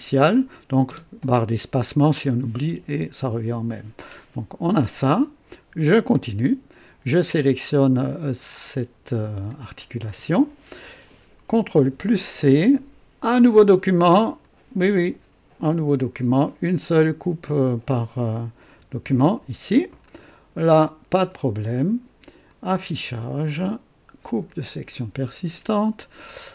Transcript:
initiale, donc barre d'espacement si on oublie et ça revient au même. Donc on a ça, je continue, je sélectionne cette articulation, CTRL plus C, un nouveau document, oui, un nouveau document, une seule coupe par document ici, là pas de problème, affichage, coupe de section persistante,